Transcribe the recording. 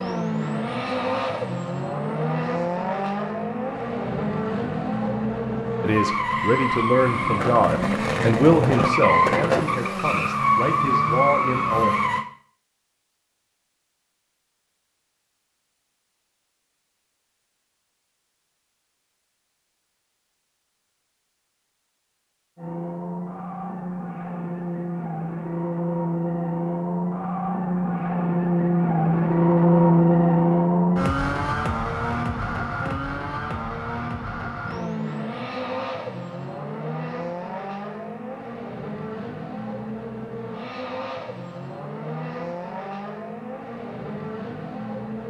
Is ready to learn from God, and will himself, as he has promised, write his law in our hearts.